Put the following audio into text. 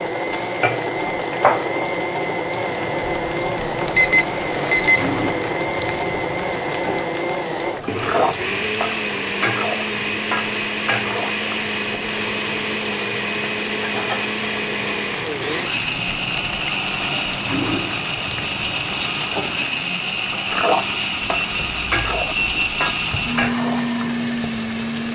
(no speech)